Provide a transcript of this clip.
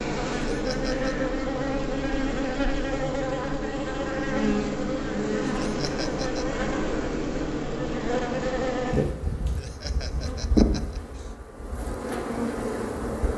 (no speech)